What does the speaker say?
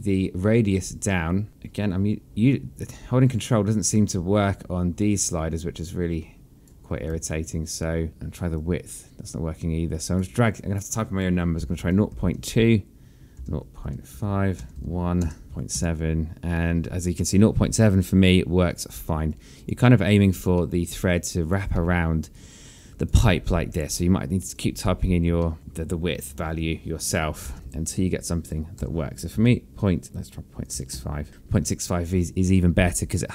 the radius down. Again, holding control doesn't seem to work on these sliders, which is really quite irritating. So I'll try the width. That's not working either. So I'm going to have to type in my own numbers. I'm going to try 0.2, 0.5, 1.7, and as you can see, 0.7 for me works fine. You're kind of aiming for the thread to wrap around the pipe like this, so you might need to keep typing in the width value yourself until you get something that works. So for me, let's try 0.65. 0.65 is even better because it